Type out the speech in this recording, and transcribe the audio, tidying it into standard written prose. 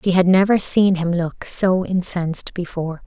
He had never seen him look so incensed before.